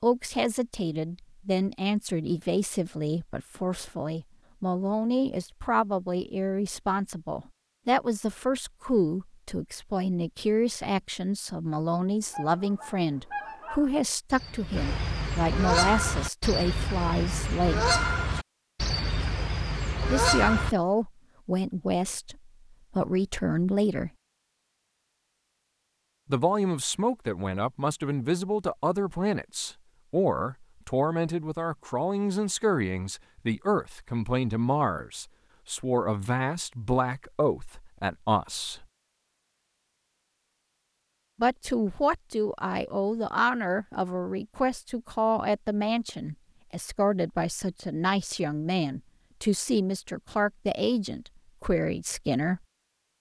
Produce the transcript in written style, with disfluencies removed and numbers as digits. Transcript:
Oakes hesitated, then answered evasively but forcefully. "Maloney is probably irresponsible." That was the first clue to explain the curious actions of Maloney's loving friend, who has stuck to him like molasses to a fly's leg. This young fellow went west, but returned later. The volume of smoke that went up must have been visible to other planets, or, tormented with our crawlings and scurryings, the Earth complained to Mars, swore a vast black oath at us. But to what do I owe the honor of a request to call at the mansion, escorted by such a nice young man, to see Mr. Clark the agent? Queried Skinner.